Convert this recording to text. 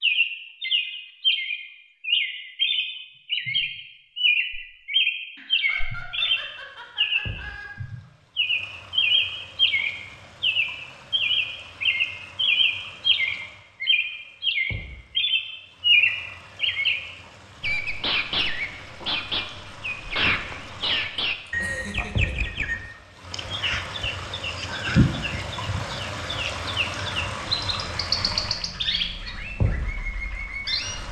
(no speech)